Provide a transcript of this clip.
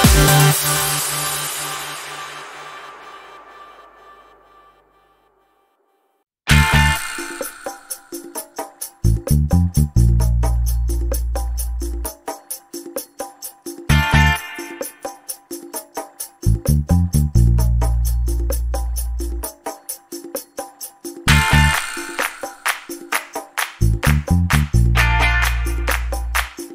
(no speech)